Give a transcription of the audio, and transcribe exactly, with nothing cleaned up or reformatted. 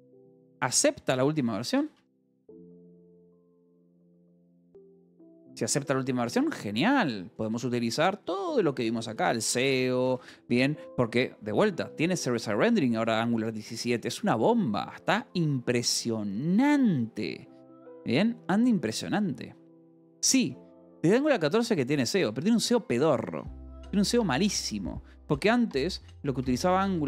¿Acepta la última versión? Si acepta la última versión, genial. Podemos utilizar todo lo que vimos acá, el S E O, bien, porque, de vuelta, tiene Server-Side Rendering ahora Angular diecisiete. Es una bomba, está impresionante. Bien, anda impresionante. Sí, desde Angular catorce que tiene S E O, pero tiene un S E O pedorro. Tiene un S E O malísimo. Porque antes lo que utilizaba Angular